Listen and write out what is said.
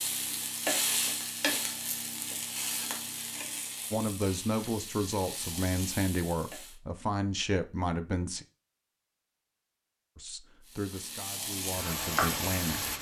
One of those noblest results of man's handiwork, a fine ship might have been seen through the sky blue waters of the Atlantic.